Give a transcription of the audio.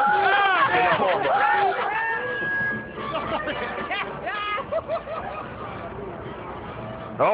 (no speech)